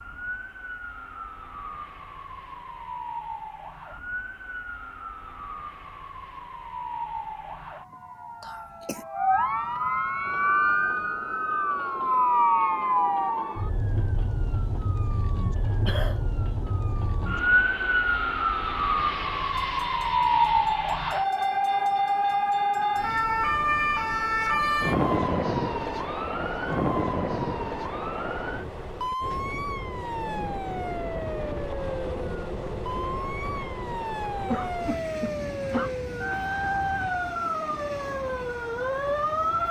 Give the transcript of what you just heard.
(no speech)